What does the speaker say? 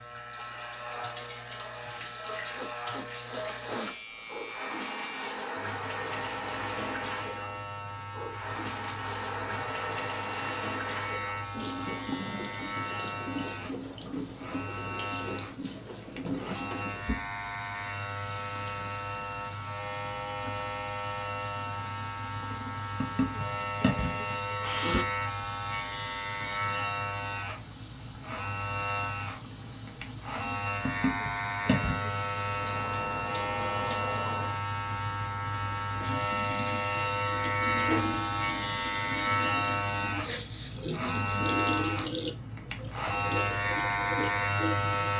(no speech)